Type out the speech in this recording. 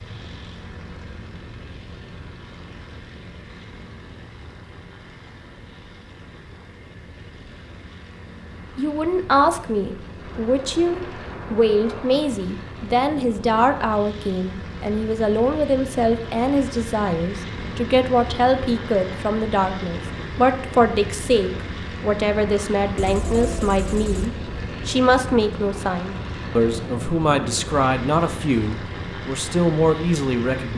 You wouldn't ask me, would you? Wailed Maisie. Then his dark hour came, and he was alone with himself and his desires to get what help he could from the darkness. But for Dick's sake, whatever this mad blankness might mean, she must make no sign. Of whom I descried not a few, were still more easily recognized.